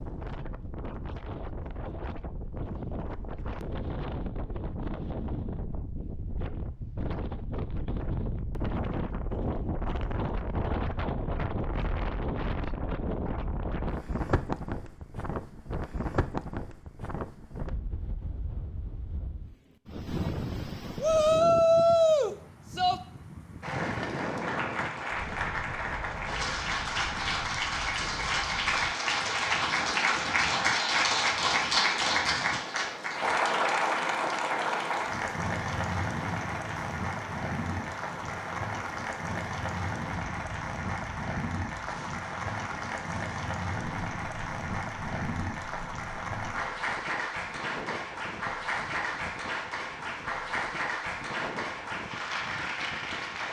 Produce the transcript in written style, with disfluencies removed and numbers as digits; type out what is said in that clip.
(no speech)